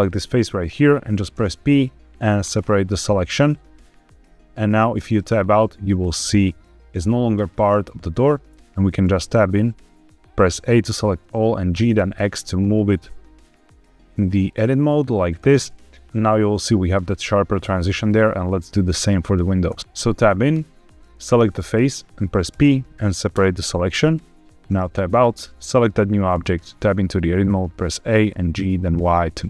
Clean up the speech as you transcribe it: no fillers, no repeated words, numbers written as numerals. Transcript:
Select this face right here and just press P and separate the selection. And now if you tab out, you will see it's no longer part of the door, and we can just tab in, press A to select all and G then X to move it in the edit mode like this. Now you will see we have that sharper transition there, and let's do the same for the windows. So tab in, select the face and press P and separate the selection. Now tab out, select that new object, tab into the edit mode, press A and G then Y to